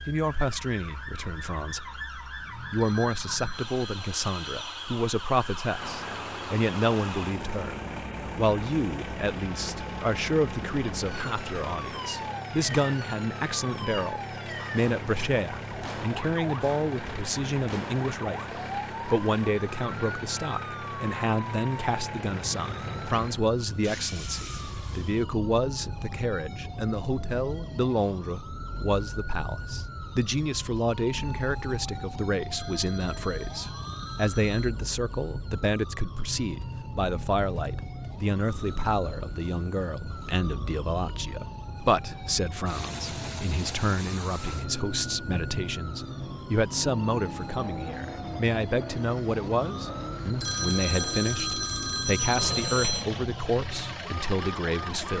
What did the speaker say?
"Signor Pastrini," returned Franz, "you are more susceptible than Cassandra, who was a prophetess, and yet no one believed her, while you, at least, are sure of the credence of half your audience. This gun had an excellent barrel, made at Brescia, and carrying a ball with the precision of an English rifle. But one day the Count broke the stock, and had then cast the gun aside. Franz was the Excellency, the vehicle was the carriage, and the Hotel de Londres was the palace. The genius for laudation characteristic of the race was in that phrase. As they entered the circle, the bandits could perceive, by the firelight, the unearthly pallor of the young girl and of Diavolaccio. "But," said Franz, in his turn interrupting his host's meditations, "you had some motive for coming here. May I beg to know what it was?" When they had finished, they cast the earth over the corpse until the grave was filled.